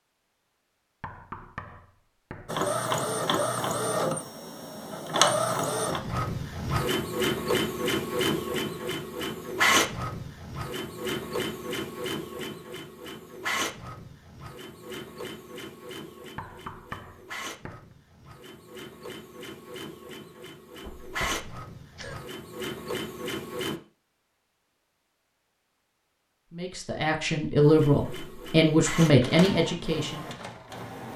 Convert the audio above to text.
Makes the action illiberal, and which will make any education